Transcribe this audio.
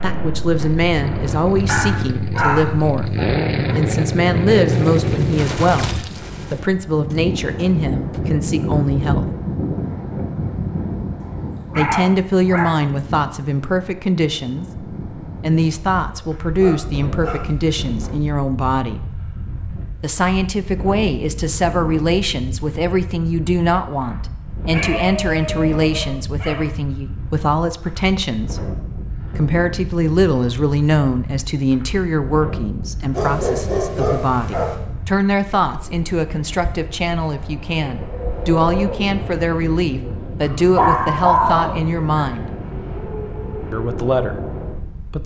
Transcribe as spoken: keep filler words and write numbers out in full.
That which lives in man is always seeking to live more. And since man lives most when he is well, the principle of nature in him can seek only health. They tend to fill your mind with thoughts of imperfect conditions, and these thoughts will produce the imperfect conditions in your own body. The scientific way is to sever relations with everything you do not want, and to enter into relations with everything you, with all its pretensions. Comparatively little is really known as to the interior workings and processes of the body. Turn their thoughts into a constructive channel if you can. Do all you can for their relief, but do it with the health thought in your mind. With the letter.